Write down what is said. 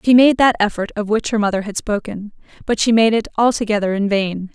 He made that effort of which her mother had spoken, but she made it altogether in vain.